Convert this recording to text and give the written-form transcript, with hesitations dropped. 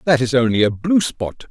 That is only a blue spot.